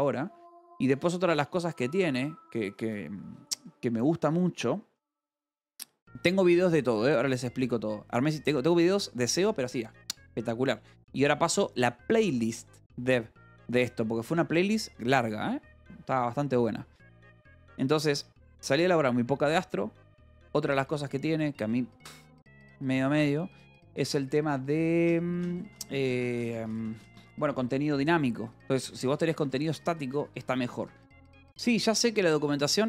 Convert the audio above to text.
ahora. Y después otra de las cosas que tiene, que me gusta mucho, tengo videos de todo, ahora les explico todo. Tengo videos de SEO, pero así, espectacular. Y ahora paso la playlist de esto, porque fue una playlist larga, estaba bastante buena. Entonces, salí a elaborar muy poca de Astro. Otra de las cosas que tiene, que a mí medio, es el tema de bueno, contenido dinámico. Entonces, si vos tenés contenido estático, está mejor. Sí, ya sé que la documentación